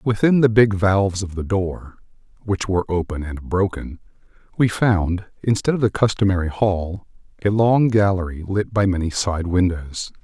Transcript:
Within the big valves of the door, which were open and broken, we found, instead of the customary hall, a long gallery lit by many side windows.